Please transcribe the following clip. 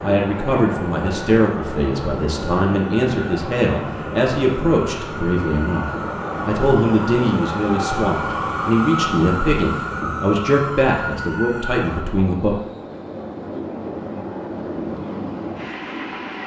I had recovered from my hysterical phase by this time and answered his hail as he approached, bravely enough. I told him the dinghy was nearly swamped, and he reached me a pigging. I was jerked back as the rope tightened between the boat.